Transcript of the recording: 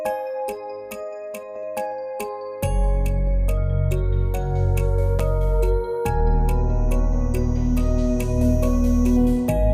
(no speech)